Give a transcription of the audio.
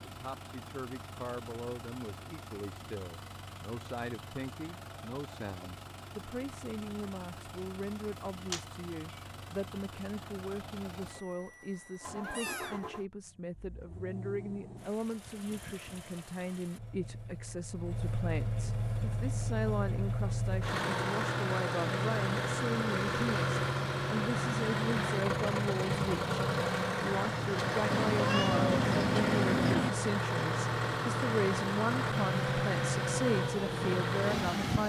The topsy-turvy car below them was equally still. No sight of Pinky, no sound. The preceding remarks will render it obvious to you that the mechanical working of the soil is the simplest and cheapest method of rendering the elements of nutrition contained in it accessible to plants. If this saline incrustation is washed away by the rain, it soon reappears, and this is even observed on walls which, like the runway of Nile, have been erected for centuries, is the reason one kind of plant succeeds in a field where another fails.